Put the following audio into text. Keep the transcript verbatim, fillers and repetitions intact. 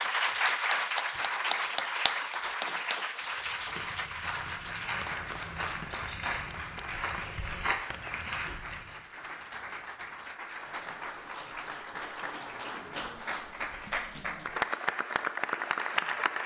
(no speech)